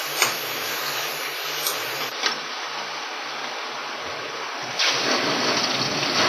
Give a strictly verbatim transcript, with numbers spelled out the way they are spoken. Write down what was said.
(no speech)